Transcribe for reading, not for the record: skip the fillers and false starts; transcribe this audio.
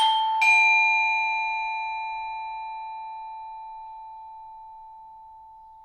(no speech)